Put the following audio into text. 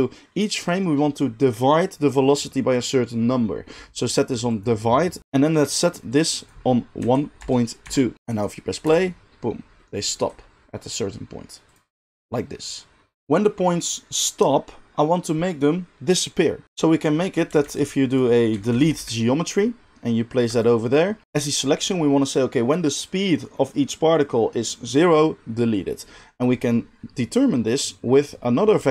each frame we want to divide the velocity by a certain number. So set this on divide, and then let's set this on 1.2. And now if you press play, boom, they stop at a certain point, like this. When the points stop, I want to make them disappear. So we can make it that if you do a delete geometry, and you place that over there, as the selection we want to say, okay, when the speed of each particle is 0, delete it. And we can determine this with another